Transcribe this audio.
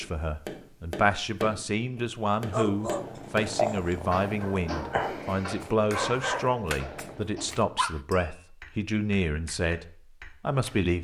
for her, and Bathsheba seemed as one who, facing a reviving wind, finds it blow so strongly that it stops the breath. He drew near and said, "I must be leaving.